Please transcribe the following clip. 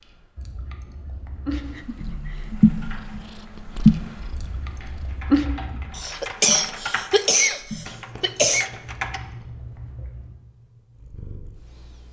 (no speech)